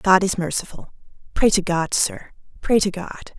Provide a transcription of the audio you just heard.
God is merciful. Pray to God, sir. Pray to God.